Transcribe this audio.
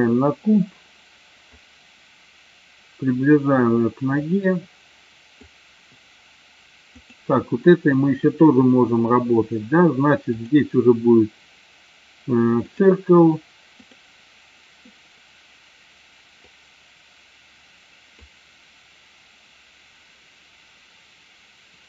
На куб. Приближаем ее к ноге. Так, вот этой мы еще тоже можем работать, да, значит здесь уже будет circle.